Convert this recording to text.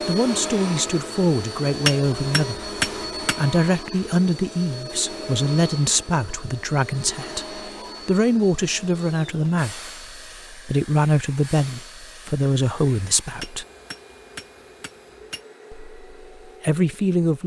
The one story stood forward a great way over the other, and directly under the eaves was a leaden spout with a dragon's head. The rainwater should have run out of the mouth, but it ran out of the belly, for there was a hole in the spout. Every feeling of